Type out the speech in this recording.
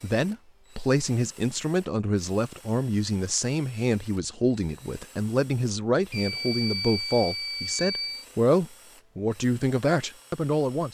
Then, placing his instrument under his left arm using the same hand he was holding it with, and letting his right hand holding the bow fall, he said, "Well, what do you think of that?" Happened all at once.